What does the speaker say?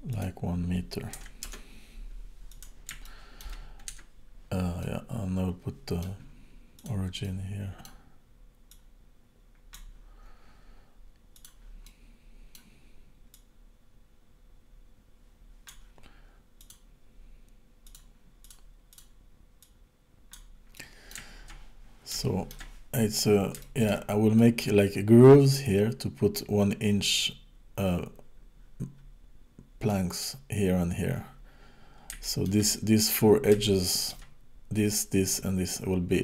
like 1 meter. Yeah, and I'll put the origin here. So it's yeah, I will make like grooves here to put 1 inch planks here and here. So these 4 edges, this and this will be